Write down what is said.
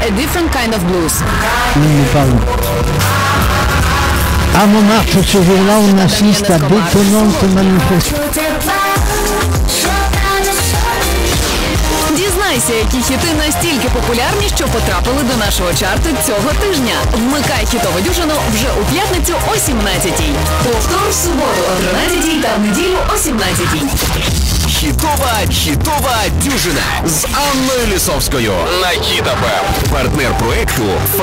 A different kind of blues. À Montmartre, ce jour-là, on assiste à d'étonnantes manifestations. Дізнайся, які хіти настільки популярні, що потрапили до нашого чарту цього тижня. Вмикай хітову дюжину вже у п'ятницю о 17-й. Повтор в суботу о 13-й та в неділю о 17-й. Хітова дюжина з Анною Лісовською на Хіт ФМ. Партнер проекту